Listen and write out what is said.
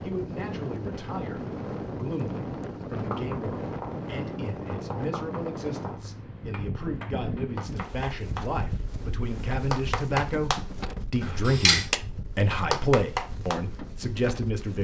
he would naturally retire gloomily from the game world and end his miserable existence in the approved Guy Livingston-fashioned life between Cavendish tobacco, deep drinking, and high play, Orrin, suggested Mr. Vickers.